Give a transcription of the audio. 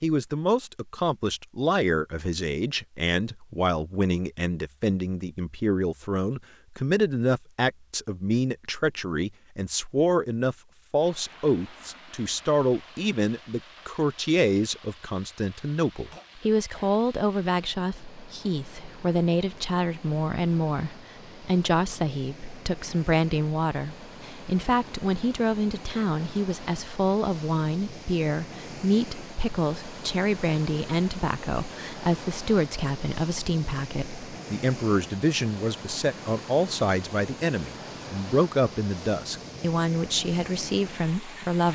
He was the most accomplished liar of his age, and, while winning and defending the imperial throne, committed enough acts of mean treachery and swore enough false oaths to startle even the courtiers of Constantinople. He was called over Bagshaf Heath, where the native chattered more and more, and Josh Sahib took some brandy and water. In fact, when he drove into town, he was as full of wine, beer, meat, pickles, cherry brandy, and tobacco as the steward's cabin of a steam packet. The emperor's division was beset on all sides by the enemy and broke up in the dusk, one which she had received from her lover.